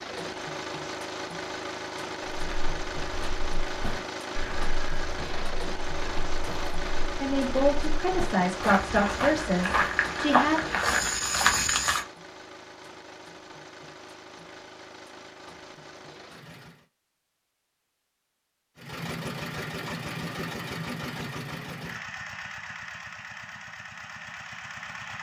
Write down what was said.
I made bold to criticize Klopstock's verses. She had...